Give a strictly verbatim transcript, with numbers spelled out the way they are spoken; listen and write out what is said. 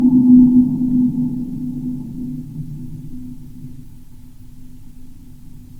(no speech)